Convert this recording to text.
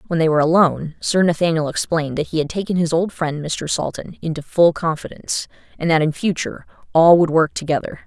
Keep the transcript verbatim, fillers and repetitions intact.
When they were alone, Sir Nathaniel explained that he had taken his old friend Mister Salton into full confidence, and that in future all would work together.